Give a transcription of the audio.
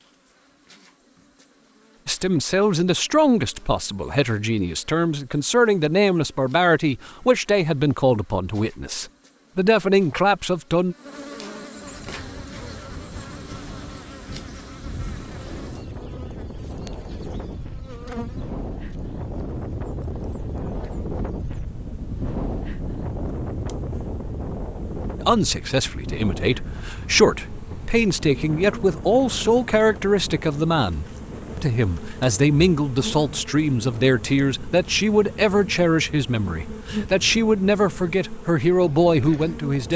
themselves in the strongest possible heterogeneous terms concerning the nameless barbarity which they had been called upon to witness. The deafening claps of thunder unsuccessfully to imitate, short, painstaking, yet with all so characteristic of the man, to him as they mingled the salt streams of their tears, that she would ever cherish his memory, that she would never forget her hero boy who went to his death